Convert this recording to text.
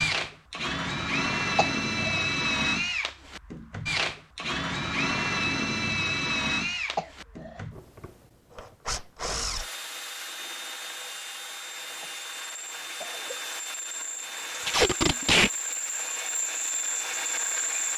(no speech)